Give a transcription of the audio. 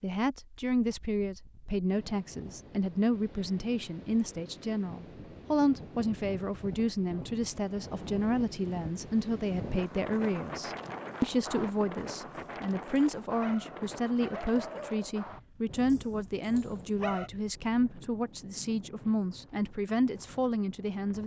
They had, during this period, paid no taxes and had no representation in the States General. Holland was in favour of reducing them to the status of Generality lands until they had paid their arrears. Anxious to avoid this, and the Prince of Orange, who steadily opposed the treaty, returned towards the end of July to his camp to watch the siege of Mons and prevent its falling into the hands of